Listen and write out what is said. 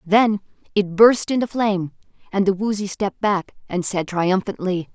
Then it burst into flame, and the Woozy stepped back and said triumphantly,